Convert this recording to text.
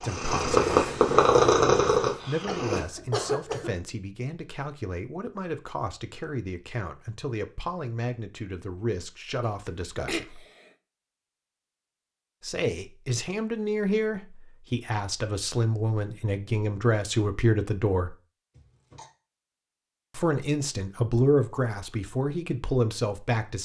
impossible. Nevertheless, in self-defense, he began to calculate what it might have cost to carry the account until the appalling magnitude of the risk shut off the discussion. "Say, is Hamden near here?" he asked of a slim woman in a gingham dress who appeared at the door. For an instant, a blur of grass before he could pull himself back to